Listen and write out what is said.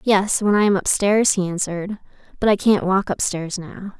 "Yes, when I am upstairs," he answered. "But I can't walk upstairs now."